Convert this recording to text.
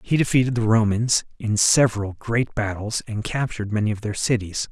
He defeated the Romans in several great battles and captured many of their cities.